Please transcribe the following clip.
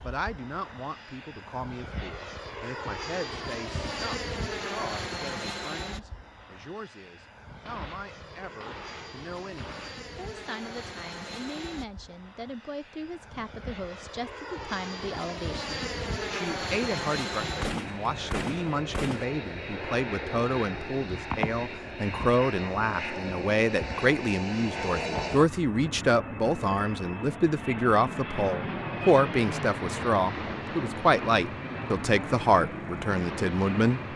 But I do not want people to call me a fool. And if my head stays stuck instead of friends, as yours is, how am I ever to know anything? It was sign of the times, and maybe mentioned that a boy threw his cap at the host just at the time of the elevation. She ate a hearty breakfast and watched a wee munchkin baby who played with Toto and pulled his tail and crowed and laughed in a way that greatly amused Dorothy. Dorothy reached up both arms and lifted the figure off the pole, for, being stuffed with straw, it was quite light. "He'll take the heart," returned the Tin Woodman.